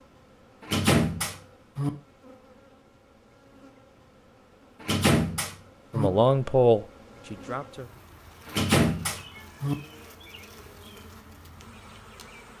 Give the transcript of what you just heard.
From a long pole, she dropped her.